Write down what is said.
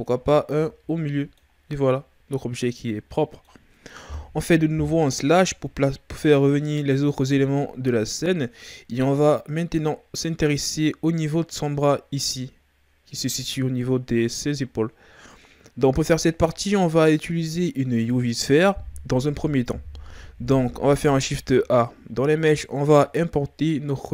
Pourquoi pas un au milieu. Et voilà, notre objet qui est propre. On fait de nouveau un slash pour faire revenir les autres éléments de la scène. Et on va maintenant s'intéresser au niveau de son bras ici, qui se situe au niveau de ses épaules. Donc pour faire cette partie, on va utiliser une UV sphère dans un premier temps. Donc on va faire un Shift A. Dans les mèches, on va importer notre